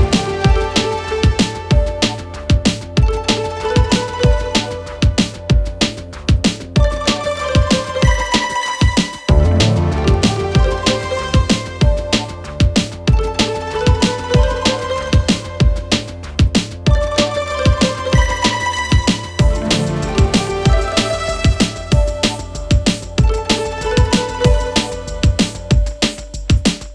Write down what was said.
(no speech)